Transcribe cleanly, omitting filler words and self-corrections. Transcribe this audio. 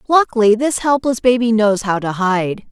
Luckily, this helpless baby knows how to hide.